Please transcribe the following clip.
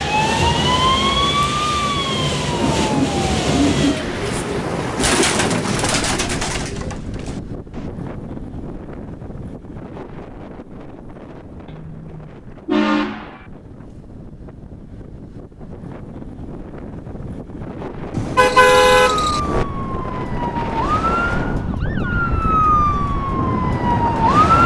(no speech)